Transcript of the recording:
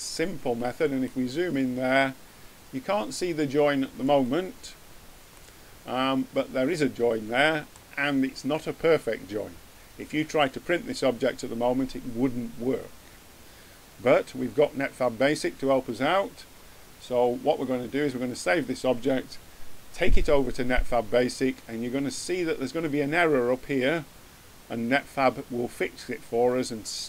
simple method, and if we zoom in there, you can't see the join at the moment, but there is a join there, and it's not a perfect join. If you try to print this object at the moment, it wouldn't work. But we've got Netfabb Basic to help us out, so what we're going to do is we're going to save this object, take it over to Netfabb Basic, and you're going to see that there's going to be an error up here, and Netfabb will fix it for us and